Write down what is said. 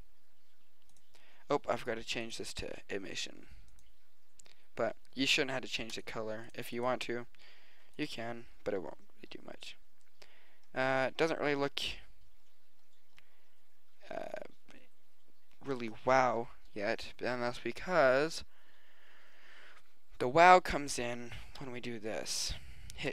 Oh, I forgot to change this to emission. But you shouldn't have to change the color. If you want to, you can, but it won't really do much. It doesn't really look really wow yet, and that's because the wow comes in when we do this.